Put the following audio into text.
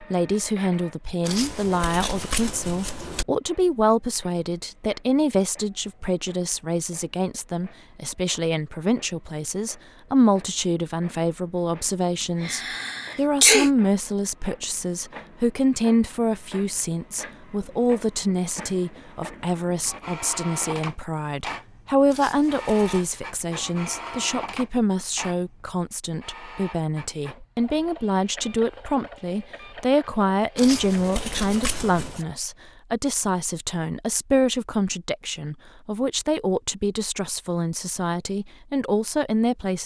Ladies who handle the pen, the lyre or the pencil ought to be well persuaded that any vestige of prejudice raises against them, especially in provincial places, a multitude of unfavourable observations. There are some merciless purchasers who contend for a few cents with all the tenacity of avarice, obstinacy and pride. However, under all these vexations, the shopkeeper must show constant urbanity. And being obliged to do it promptly, they acquire in general a kind of bluntness, a decisive tone, a spirit of contradiction, of which they ought to be distrustful in society and also in their places